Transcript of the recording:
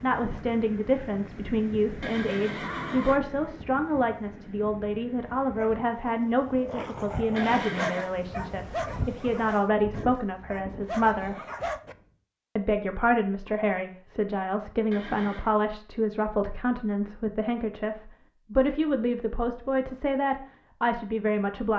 Notwithstanding the difference between youth and age, we bore so strong a likeness to the old lady that Oliver would have had no great difficulty in imagining their relationship, if he had not already spoken of her as his mother. "I beg your pardon, Mr. Harry," said Giles, giving a final polish to his ruffled countenance with the handkerchief, "but if you would leave the postboy to say that, I should be very much obliged."